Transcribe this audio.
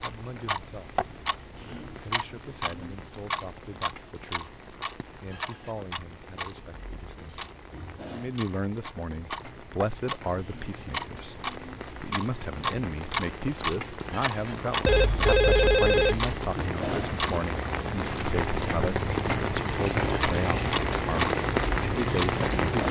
Someone do himself. Teddy shook his head and then stole softly back to the tree, Nancy following him at a respectful distance. He made me learn this morning, blessed are the peacemakers. But you must have an enemy to make peace with, and I haven't got one. I have such a pleasure in my stocking on Christmas morning, he used to say to his mother, as she told him to play out with his arm. Every day such a sleep